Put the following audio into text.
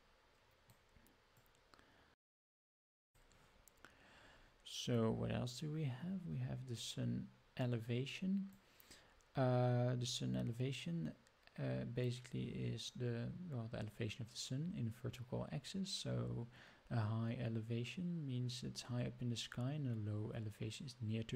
So what else do we have? We have the sun elevation. The sun elevation basically is the elevation of the sun in a vertical axis. So a high elevation means it's high up in the sky, and a low elevation is near to